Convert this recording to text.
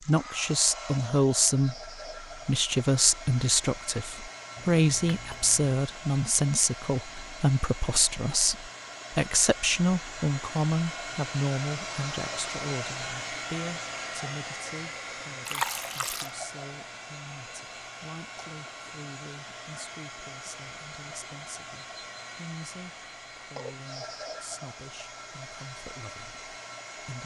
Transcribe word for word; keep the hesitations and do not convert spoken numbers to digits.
Noxious, unwholesome, mischievous and destructive. Crazy, absurd, nonsensical and preposterous. Exceptional, uncommon, abnormal and extraordinary. Fear, timidity, cowardice and too slow and romantic. Lightly, freely, unscrupulously and irresponsibly. Whimsy, crawling, snobbish and comfort-loving.